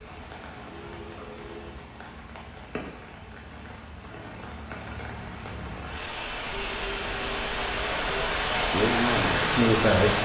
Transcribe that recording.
Amen. See you guys.